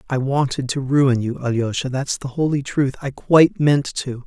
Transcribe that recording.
I wanted to ruin you, Alyosha. That's the holy truth. I quite meant to.